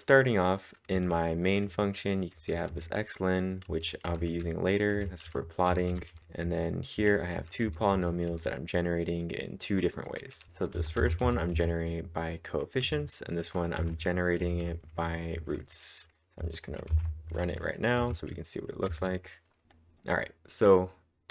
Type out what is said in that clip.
Starting off in my main function, you can see I have this xlen, which I'll be using later. That's for plotting. And then here I have two polynomials that I'm generating in two different ways. So this first one I'm generating it by coefficients, and this one I'm generating it by roots. So I'm just going to run it right now so we can see what it looks like. All right, so